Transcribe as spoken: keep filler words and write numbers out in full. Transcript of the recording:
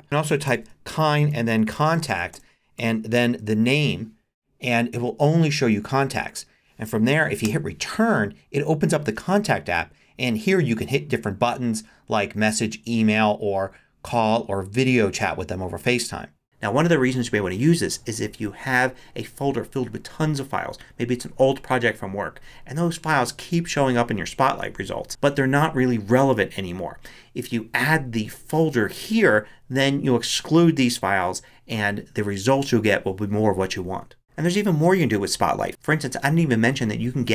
You can also type kind and then contact and then the name, and it will only show you contacts. And from there, if you hit return, it opens up the Contact app, and here you can hit different buttons like message, email, or call or video chat with them over FaceTime. Now, one of the reasons you may want to use this is if you have a folder filled with tons of files. Maybe it's an old project from work and those files keep showing up in your Spotlight results, but they're not really relevant anymore. If you add the folder here, then you'll exclude these files and the results you'll get will be more of what you want. And there's even more you can do with Spotlight. For instance, I didn't even mention that you can get